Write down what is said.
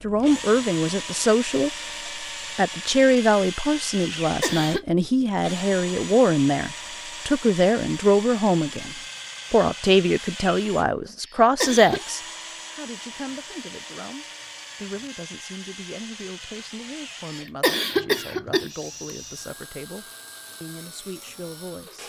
Jerome Irving was at the social at the Cherry Valley Parsonage last night, and he had Harriet Warren there. Took her there and drove her home again. Poor Octavia could tell you I was as cross as X. How did you come to think of it, Jerome? There really doesn't seem to be any real place in the world for me, Mother, she said rather dolefully at the supper table, in a sweet, shrill voice.